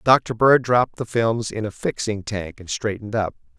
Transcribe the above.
Dr. Bird dropped the films in a fixing tank and straightened up.